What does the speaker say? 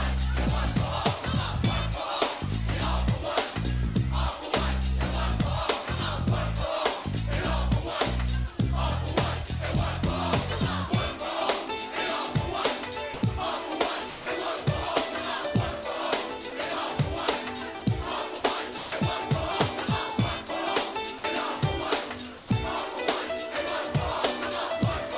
(no speech)